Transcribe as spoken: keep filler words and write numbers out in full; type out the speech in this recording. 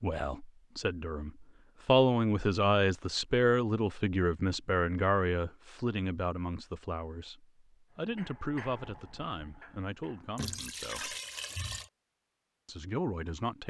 "Well," said Durham, following with his eyes the spare little figure of Miss Berengaria flitting about amongst the flowers. "I didn't approve of it at the time, and I told Conniston so. Missus Gilroy does not take